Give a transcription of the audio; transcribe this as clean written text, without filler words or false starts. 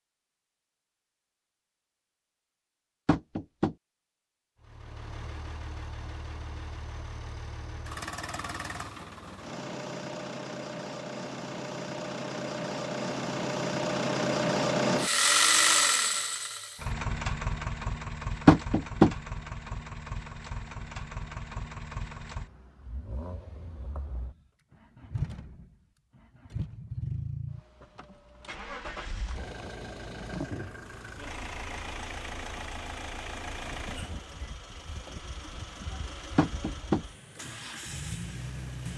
(no speech)